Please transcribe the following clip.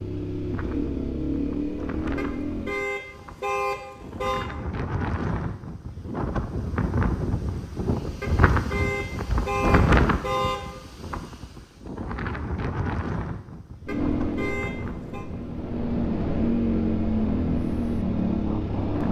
(no speech)